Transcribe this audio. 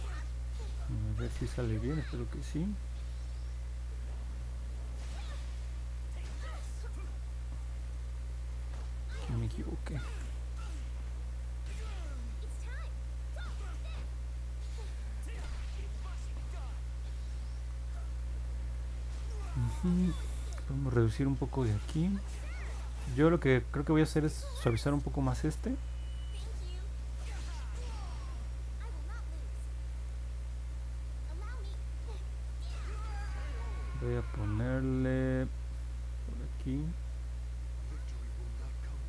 A ver si sale bien, espero que sí. Aquí me equivoqué. Podemos reducir un poco de aquí. Yo lo que creo que voy a hacer es suavizar un poco más este. Voy a ponerle por aquí.